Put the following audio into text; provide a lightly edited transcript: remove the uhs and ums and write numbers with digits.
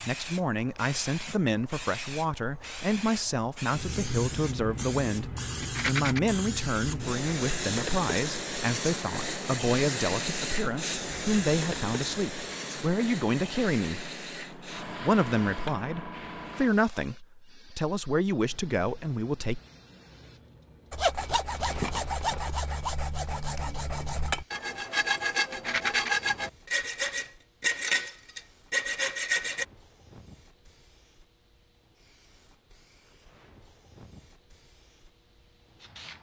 Next morning I sent the men for fresh water, and myself mounted the hill to observe the wind. When my men returned bringing with them a prize, as they thought, a boy of delicate appearance, whom they had found asleep, "Where are you going to carry me?" One of them replied, "Fear nothing; tell us where you wish to go, and we will take